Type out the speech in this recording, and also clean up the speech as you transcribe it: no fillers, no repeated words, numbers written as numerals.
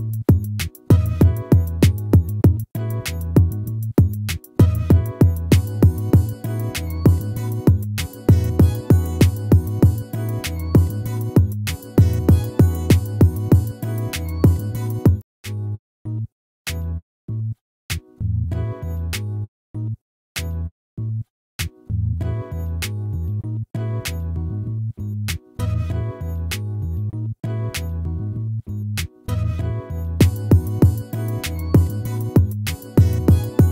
(no speech)